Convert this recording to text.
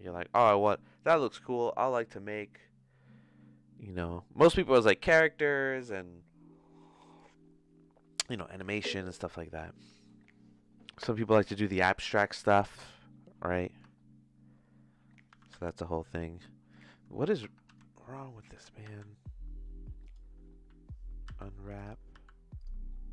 You're like, oh, that looks cool. I like to make, you know, most people is like characters and, you know, animation and stuff like that. Some people like to do the abstract stuff, right? So that's the whole thing. What is wrong with this, man? Unwrap.